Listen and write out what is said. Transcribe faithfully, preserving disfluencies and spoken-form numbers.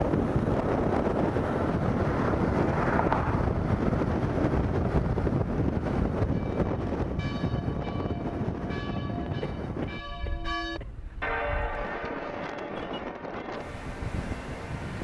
(no speech)